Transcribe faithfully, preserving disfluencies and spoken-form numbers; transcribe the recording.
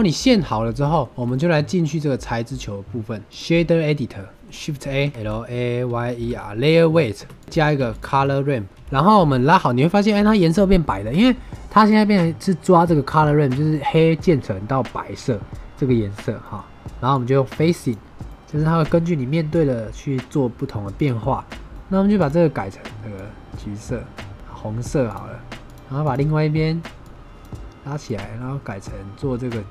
你线好了之后，我们就来进去这个材质球的部分 ，Shader Editor，Shift A L A Y E R，Layer Weight 加一个 Color Ramp， 然后我们拉好，你会发现，哎，它颜色变白了，因为它现在变成是抓这个 Color Ramp， 就是黑渐层到白色这个颜色哈。然后我们就用 Facing， 就是它会根据你面对的去做不同的变化。那我们就把这个改成这个橘色、红色好了，然后把另外一边拉起来，然后改成做这个